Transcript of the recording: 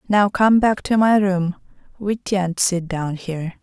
Now come back to my room with tea and sit down here.